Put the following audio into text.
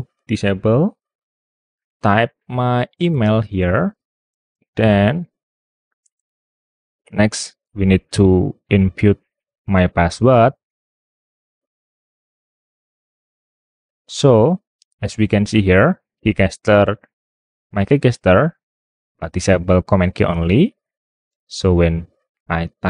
disable, type my email here, then next we need to input my password. So as we can see here, my Keycaster but disable command key only. So when I type